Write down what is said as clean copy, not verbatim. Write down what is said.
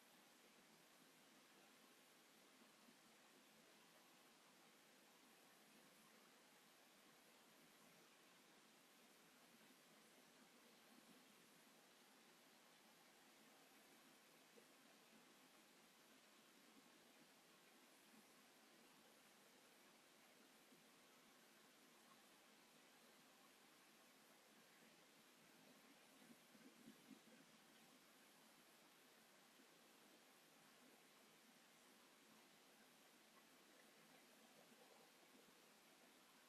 (no speech)